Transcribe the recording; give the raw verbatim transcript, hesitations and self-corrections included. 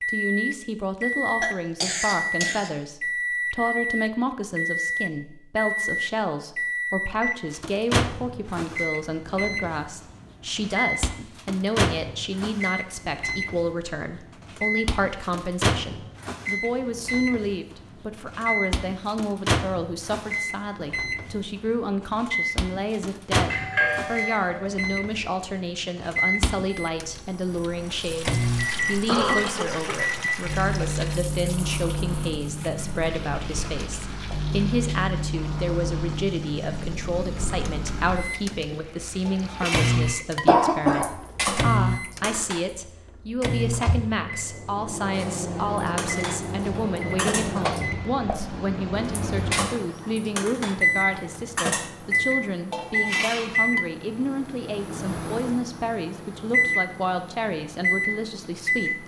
To Eunice he brought little offerings of bark and feathers, taught her to make moccasins of skin, belts of shells, or pouches gay with porcupine quills and colored grass. She does, and knowing it, she need not expect equal return, only part compensation. The boy was soon relieved, but for hours they hung over the girl, who suffered sadly, till she grew unconscious and lay as if dead. Her yard was a gnomish alternation of unsullied light and alluring shade. He leaned closer over it, regardless of the thin, choking haze that spread about his face. In his attitude there was a rigidity of controlled excitement out of keeping with the seeming harmlessness of the experiment. Ah, I see it. You will be a second Max, all science, all absence, and a woman waiting at home. Once, when he went in search of food, leaving Reuben to guard his sister, the children, being very hungry, ignorantly ate some poisonous berries which looked like wild cherries and were deliciously sweet.